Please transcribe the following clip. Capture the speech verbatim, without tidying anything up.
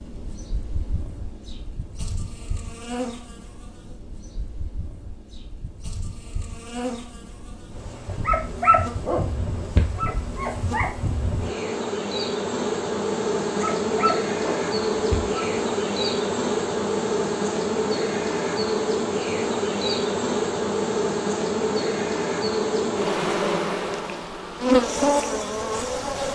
(no speech)